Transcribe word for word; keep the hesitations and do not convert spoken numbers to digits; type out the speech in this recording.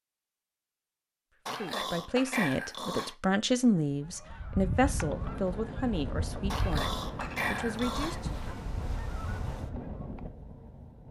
By placing it, with its branches and leaves, in a vessel filled with honey or sweet wine, which was reduced